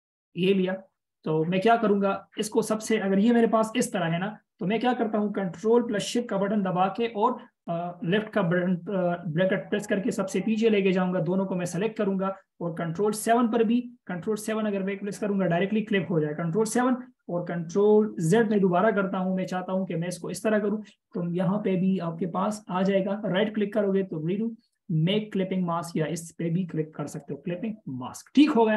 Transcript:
ये लिया, तो मैं क्या करूंगा, इसको सबसे, अगर ये मेरे पास इस तरह है ना, तो मैं क्या करता हूँ, कंट्रोल प्लस शिफ्ट का बटन दबा के और लेफ्ट का बटन ब्रैकेट प्रेस करके सबसे पीछे लेके जाऊंगा, दोनों को मैं सेलेक्ट करूंगा और कंट्रोल 7 पर भी, कंट्रोल 7 अगर मैं प्रेस करूंगा डायरेक्टली क्लिप हो जाए, कंट्रोल 7 और कंट्रोल Z में दोबारा करता हूं, मैं चाहता हूं कि मैं इसको इस तरह करूं, तो यहाँ पे भी आपके पास आ जाएगा, राइट क्लिक करोगे तो रीडू मेक क्लिपिंग मास्क, या इस पे भी क्लिक कर सकते हो, क्लिपिंग मास्क, ठीक हो गया।